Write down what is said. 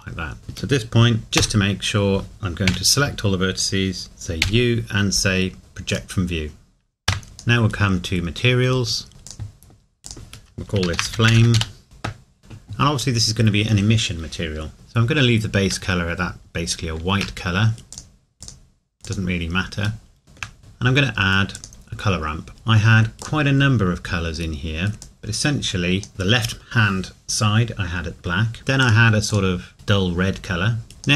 like that. So at this point, just to make sure, I'm going to select all the vertices, say view, and say project from view. Now we'll come to materials. We'll call this flame. And obviously this is going to be an emission material. So I'm going to leave the base color at that, basically a white color. Doesn't really matter. And I'm going to add a color ramp. I had quite a number of colors in here, but essentially the left hand side I had it black. Then I had a sort of dull red color.